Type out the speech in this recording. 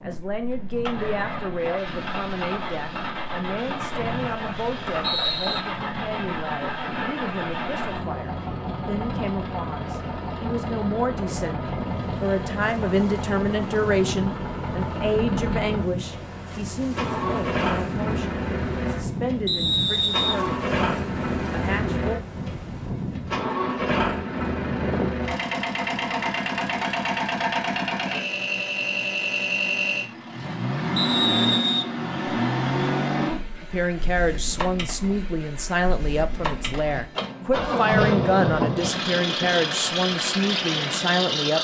As Lanyard gained the after rail of the promenade deck, a man standing on the boat deck at the head of the companion ladder greeted him with pistol fire. Then came a pause. He was no more descending. For a time of indeterminate duration, an age of anguish, he seemed to float without motion, suspended in frigid purgatory. A hatch opened. Appearing carriage swung smoothly and silently up from its lair. Quick-firing gun on a disappearing carriage swung smoothly and silently up